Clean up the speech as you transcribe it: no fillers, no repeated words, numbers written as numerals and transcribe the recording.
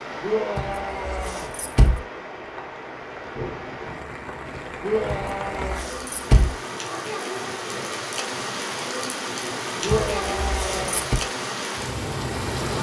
(no speech)